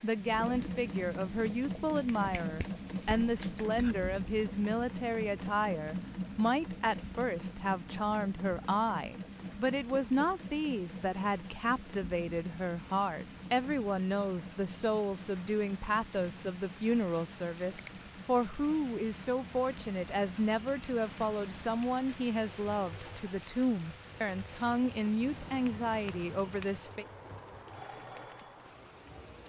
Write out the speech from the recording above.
the gallant figure of her youthful admirer, and the splendor of his military attire might at first have charmed her eye, but it was not these that had captivated her heart. Everyone knows the soul-subduing pathos of the funeral service, for who is so fortunate as never to have followed someone he has loved to the tomb? Parents hung in mute anxiety over this fate.